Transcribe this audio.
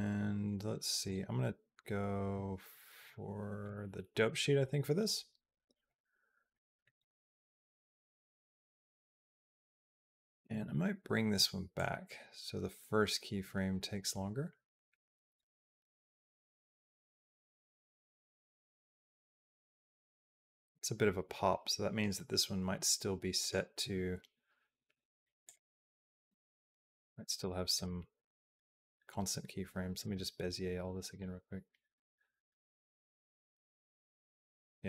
And let's see, I'm going to go for the dope sheet, I think, for this. And I might bring this one back so the first keyframe takes longer. It's a bit of a pop, so that means that this one might still be set to, might still have some constant keyframes. Let me just Bezier all this again real quick. Yeah,